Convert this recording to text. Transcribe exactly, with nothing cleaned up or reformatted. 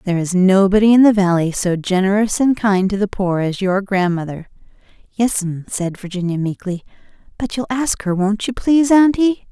There is nobody in the valley so generous and kind to the poor as your grandmother." "Yes'm," said Virginia meekly. "But you'll ask her, won't you please, Auntie?"